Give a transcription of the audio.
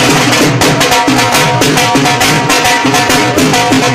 (no speech)